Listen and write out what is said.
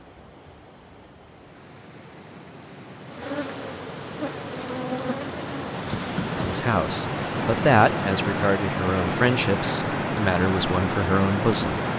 House, but that, as regarded her own friendships, the matter was one for her own bosom.